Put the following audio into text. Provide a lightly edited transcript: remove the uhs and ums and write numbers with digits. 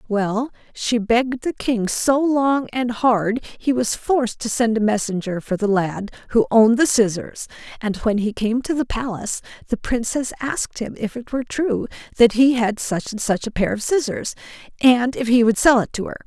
Well, she begged the king so long and hard he was forced to send a messenger for the lad who owned the scissors, and when he came to the palace, the princess asked him if it were true that he had such and such a pair of scissors, and if he would sell it to her.